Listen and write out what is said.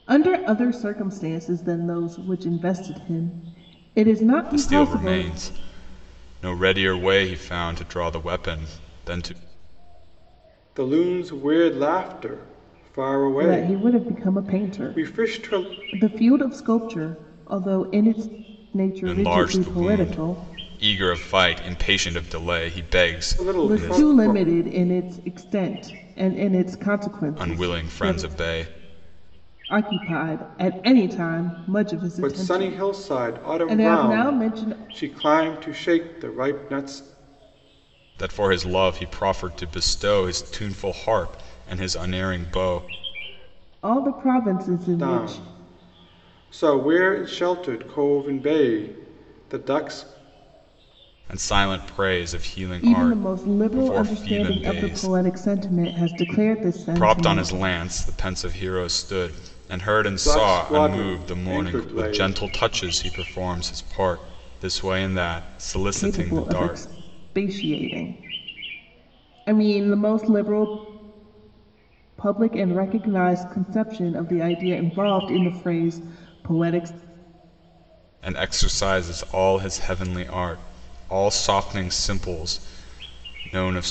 Under other circumstances than those which invested him, it is not impossible. The steel remains. No readier way he found to draw the weapon than to... The loon's weird laughter, far away. That he would have become a painter. We fished her... The field of sculpture, although in its nature rigidly poetical, eager of fight, impatient of delay, he begs, was too limited in its extent and in its consequences. Unwilling friends obey. Occupied at any time much of his attention. But sunny hillside, autumn brown, she climbed to shake the ripe nuts. That for his love he proffered to bestow his tuneful harp and his unerring bow. All the provinces in which... So where it sheltered cove and bay, the ducks... And silent praise of healing even art. Even the most liberal understanding of the poetic sentiment has declared this sentiment. Propped on his lance, the pensive hero stood, and heard and saw, unmoved, the morning. With gentle touches he performs his part, this way and that, soliciting the dart. Expatiating. I mean, the most liberal, public and recognized conception of the idea involved in the phrase poetics. And exercises all his heavenly art, all softening simples known of